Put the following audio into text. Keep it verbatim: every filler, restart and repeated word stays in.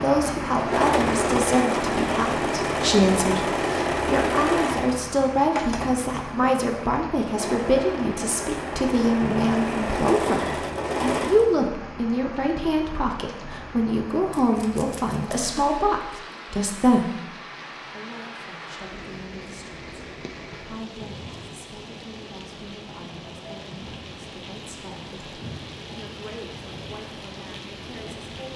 Those who help others deserve to be helped, she answered. Your eyes are still red because that miser Barmbig has forbidden you to speak to the young man from Clover. If you look in your right-hand pocket, when you go home you will find a small box. Just then, a little foot showed at the end of the streets. High hills, the sky between the basket of islands, and the white sky with and a grave of white man who carries his whole